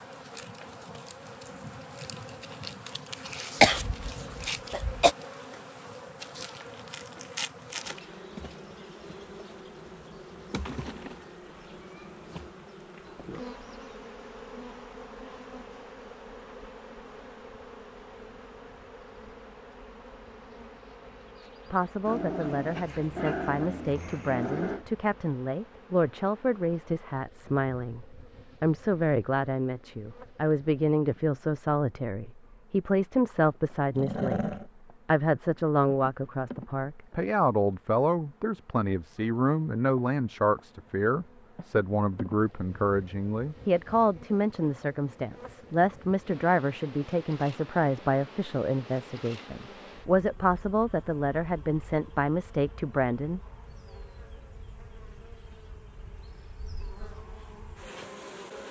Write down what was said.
Possible that the letter had been sent by mistake to Brandon, to Captain Lake? Lord Chelford raised his hat, smiling. "I'm so very glad I met you. I was beginning to feel so solitary." He placed himself beside Miss Lake. "I've had such a long walk across the park." "Pay out, old fellow. There's plenty of sea room, and no land sharks to fear," said one of the group encouragingly. He had called to mention the circumstance, lest Mr. Driver should be taken by surprise by official investigation. Was it possible that the letter had been sent by mistake to Brandon?